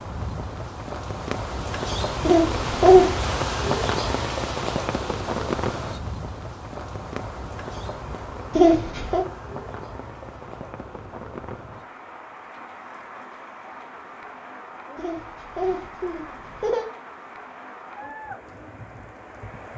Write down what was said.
(no speech)